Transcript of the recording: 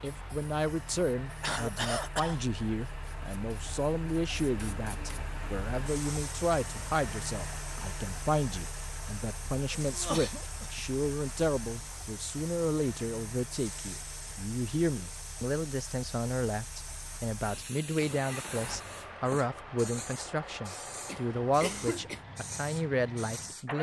If when I return, I do not find you here, I most solemnly assure you that, wherever you may try to hide yourself, I can find you, and that punishment swift, sure and terrible, will sooner or later overtake you. Do you hear me? A little distance on our left, and about midway down the cliffs, a rough wooden construction, through the wall of which a tiny red light glimmered.